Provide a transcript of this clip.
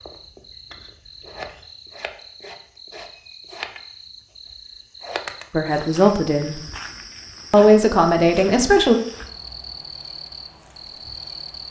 Or had resulted in. Always accommodating, especially